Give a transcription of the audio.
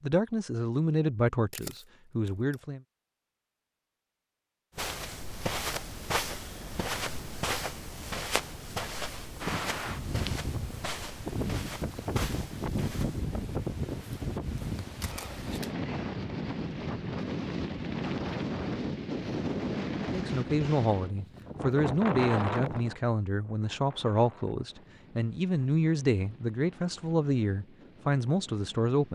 The darkness is illuminated by torches, whose weird flame... makes an occasional holiday, for there is no day in the Japanese calendar when the shops are all closed, and even New Year's Day, the great festival of the year, finds most of the stores open.